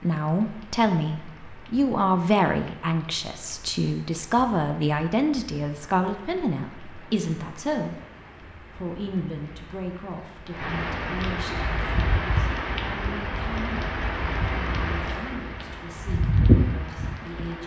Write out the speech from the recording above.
Now, tell me, you are very anxious to discover the identity of the Scarlet Pimpernel, isn't that so? For England to break off diplomatic relations with France, and we cannot refuse to receive the orders of the